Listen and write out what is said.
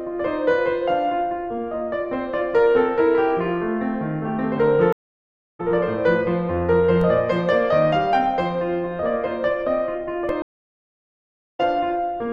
(no speech)